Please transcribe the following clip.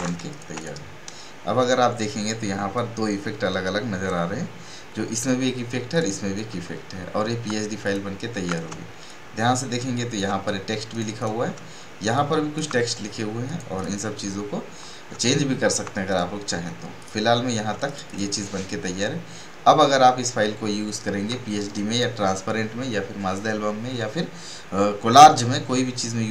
इनके तैयार है। अब अगर आप देखेंगे तो यहाँ पर दो इफेक्ट अलग अलग नज़र आ रहे हैं, जो इसमें भी एक इफेक्ट है और इसमें भी एक इफेक्ट है, और ये PSD फाइल बन के तैयार होगी। ध्यान से देखेंगे तो यहाँ पर टेक्स्ट भी लिखा हुआ है, यहाँ पर भी कुछ टेक्स्ट लिखे हुए हैं, और इन सब चीज़ों को चेंज भी कर सकते हैं अगर आप लोग चाहें तो। फिलहाल में यहाँ तक ये चीज़ बन के तैयार है। अब अगर आप इस फाइल को यूज़ करेंगे PSD में या ट्रांसपेरेंट में या फिर माजदा एल्बम में या फिर कोलार्ज में, कोई भी चीज़ में